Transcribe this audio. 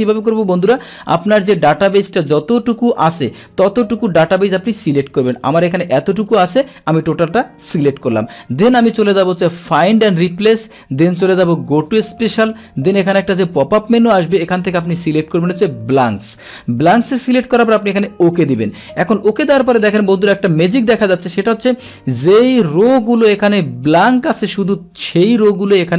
কিভাবে করব বন্ধুরা, আপনার যে ডাটাবেসটা যতটুকু আছে ততটুকু ডাটাবেস আপনি সিলেক্ট করবেন। আমার এখানে এতটুকু আছে, আমি টোটালটা সিলেক্ট করলাম। দেন আমি চলে যাব হচ্ছে ফাইন্ড অ্যান্ড রিপ্লেস, দেন চলে যাব গো টু স্পেশাল, দেন এখানে একটা যে পপ আপ মেনু আসবে এখান থেকে আপনি সিলেক্ট করবেন হচ্ছে ব্ল্যাঙ্কসে সিলেক্ট করার পর আপনি এখানে ওকে দিবেন। এখন ওকে দেওয়ার পরে দেখেন বন্ধুরা একটা ম্যাজিক দেখা যাচ্ছে, সেটা হচ্ছে যেই রোগুলো এখানে ব্ল্যাঙ্ক আছে শুধু সেই রোগুলো এখানে